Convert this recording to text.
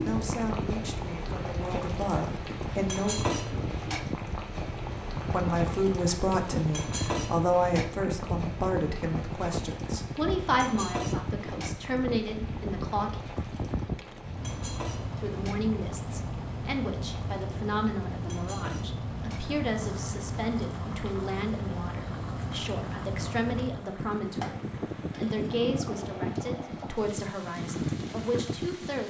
No sound reached me from the world above, and no when my food was brought to me, although I at first bombarded him with questions. 25 miles off the coast terminated in the Claw through the morning mists, and which, by the phenomenon of the mirage, appeared as if suspended between land and water, shore at the extremity of the promontory, and their gaze was directed towards the horizon, of which 2/3